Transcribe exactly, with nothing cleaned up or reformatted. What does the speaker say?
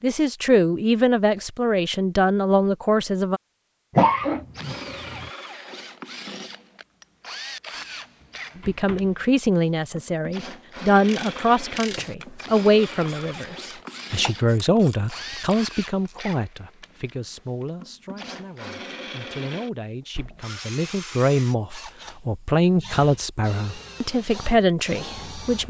This is true even of exploration done along the courses of become increasingly necessary, done across country, away from the rivers. As she grows older, cars become quieter, figures smaller, stripes narrower, until in old age she becomes a little grey moth or plain coloured sparrow. Scientific pedantry, which